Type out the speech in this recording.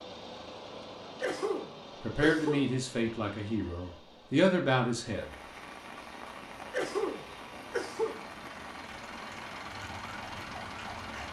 prepared to meet his fate like a hero. The other bowed his head.